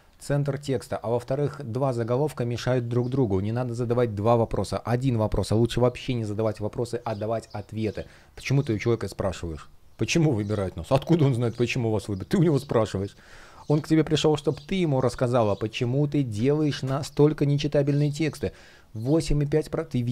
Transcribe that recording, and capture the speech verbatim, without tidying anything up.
центр текста, а во-вторых, два заголовка мешают друг другу. Не надо задавать два вопроса, один вопрос, а лучше вообще не задавать вопросы, а давать ответы. Почему ты у человека спрашиваешь? Почему выбирать нас? Откуда он знает, почему вас выбирать? Ты у него спрашиваешь. Он к тебе пришел, чтобы ты ему рассказала, почему ты делаешь настолько нечитабельные тексты. восемь и пять процентов.